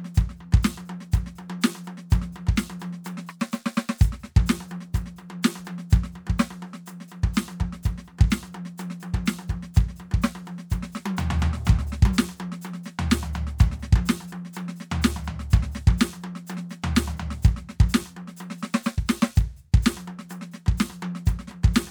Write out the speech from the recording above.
(no speech)